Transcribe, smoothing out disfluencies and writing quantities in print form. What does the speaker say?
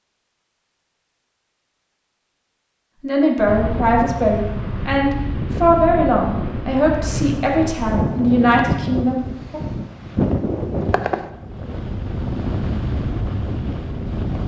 And then they buried Ralphus both, and before very long I hope to see every town in the United Kingdom